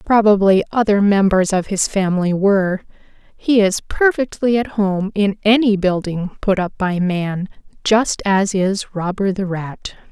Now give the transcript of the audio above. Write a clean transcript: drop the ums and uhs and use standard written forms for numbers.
Probably other members of his family were. He is perfectly at home in any building put up by man, just as is Robber the Rat.